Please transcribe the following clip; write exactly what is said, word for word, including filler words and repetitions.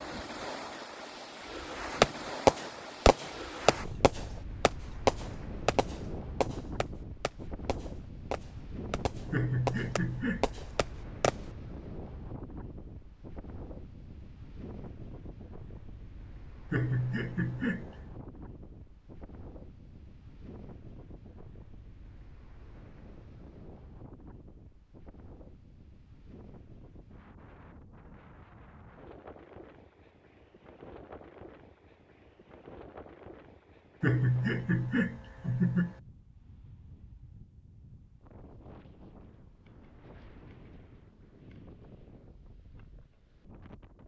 (no speech)